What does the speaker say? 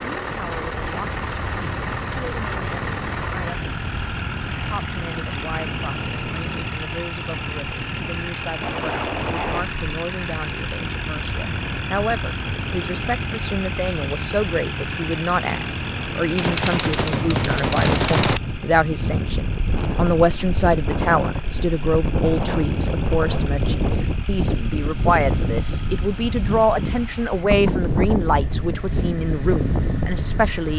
sağlayacağım. Hopped into the wide crossing leading from the village above the river to the near side of the ground, which marked the northern boundary of ancient Mercia. However, his respect for Sir Nathaniel was so great that he would not act, or even come to a conclusion on a vital point, without his sanction. On the western side of the tower stood a grove of old trees of forest dimensions. Reason be required for this, it would be to draw attention away from the green lights which were seen in the room, and especially